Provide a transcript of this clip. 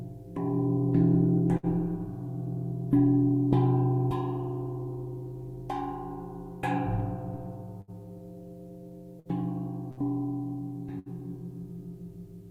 (no speech)